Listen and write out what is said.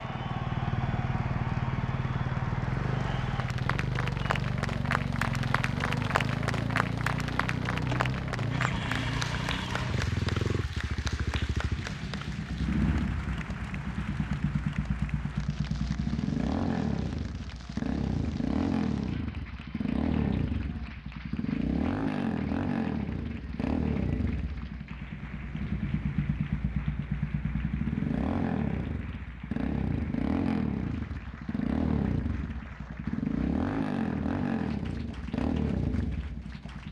(no speech)